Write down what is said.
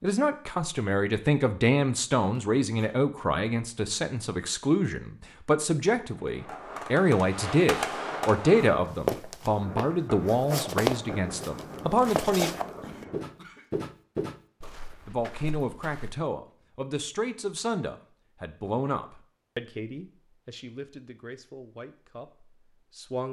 It is not customary to think of damned stones raising an outcry against a sentence of exclusion, but subjectively, Aerolites did, or data of them, bombarded the walls raised against them. Upon the volcano of Krakatoa, of the Straits of Sunda, had blown up. Katie, as she lifted the graceful white cup, swung